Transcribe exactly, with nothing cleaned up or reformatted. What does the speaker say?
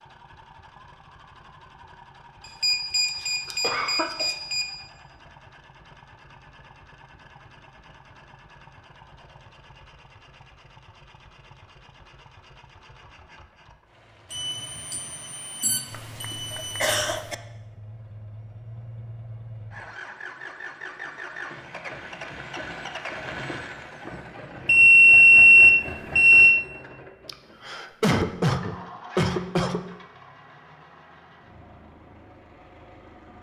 (no speech)